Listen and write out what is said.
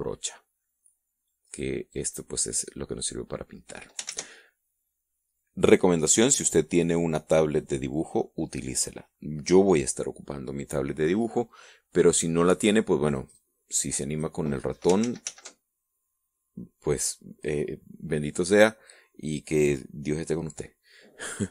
brocha, que esto pues es lo que nos sirve para pintar. Recomendación: si usted tiene una tablet de dibujo, utilícela. Yo voy a estar ocupando mi tablet de dibujo, pero si no la tiene, pues bueno, si se anima con el ratón, pues bendito sea y que Dios esté con usted.